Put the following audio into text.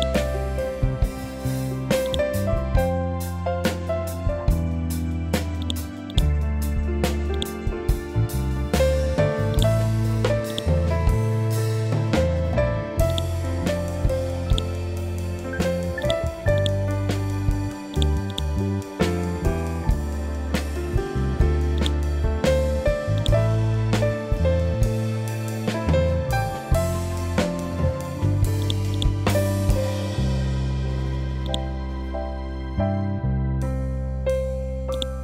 (no speech)